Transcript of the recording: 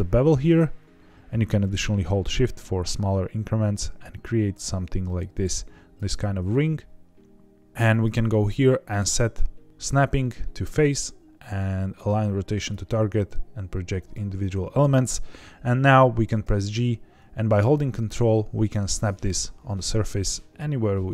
the bevel here, and you can additionally hold Shift for smaller increments and create something like this kind of ring. And we can go here and set snapping to face and align rotation to target and project individual elements. And now we can press G, and by holding Control we can snap this on the surface anywhere